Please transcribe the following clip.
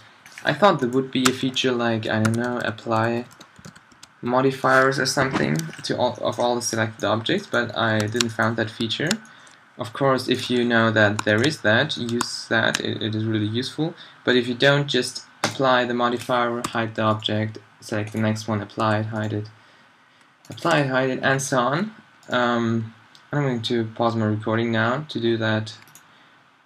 I thought there would be a feature like, I don't know, apply modifiers or something to all the selected objects, but I didn't find that feature. Of course, if you know that there is that, use that, it is really useful. But if you don't, just apply the modifier, hide the object, select the next one, apply it, hide it, and so on. I'm going to pause my recording now to do that